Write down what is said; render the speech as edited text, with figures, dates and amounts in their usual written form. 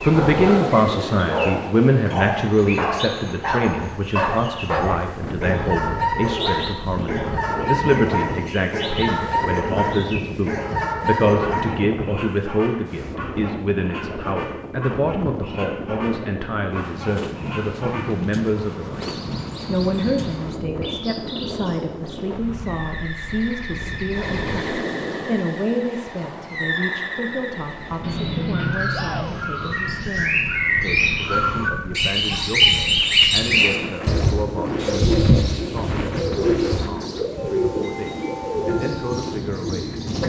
From the beginning of our society, women have naturally accepted the training which imparts to their life and to their home a spirit of harmony. This liberty exacts payment when it offers its boon, because to give or to withhold the gift is within its power. At the bottom of the hall, almost entirely deserted, were the 44 members of the race. No one heard them as David stepped to the side of the sleeping Saul and seized his spear and cut. Then away they sped till they reached the hilltop opposite the one where Saul had taken his stand. Taken possession of the abandoned Jochebed, and in their turn go about singing soft, joyous songs for 3 or 4 days, and then throw the figure away.